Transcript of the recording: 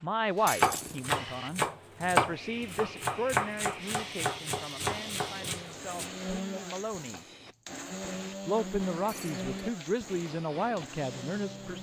My wife, he went on, has received this extraordinary communication from a man finding himself Maloney. Blow up in the Rockies with 2 grizzlies and a wildcat in earnest pursuit.